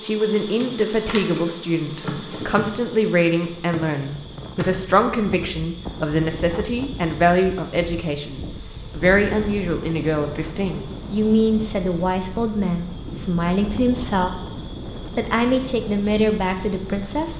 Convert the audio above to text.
She was an indefatigable student, constantly reading and learning, with a strong conviction of the necessity and value of education, very unusual in a girl of 15. "You mean," said the wise old man, smiling to himself, "that I may take the matter back to the princess?"